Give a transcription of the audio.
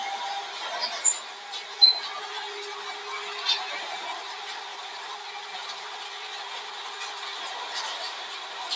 (no speech)